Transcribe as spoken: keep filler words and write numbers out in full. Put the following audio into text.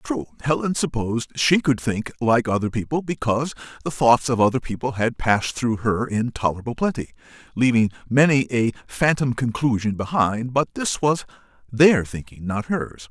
True, Helen supposed she could think like other people because the thoughts of other people had passed through her in tolerable plenty, leaving many a phantom conclusion behind, but this was their thinking, not hers.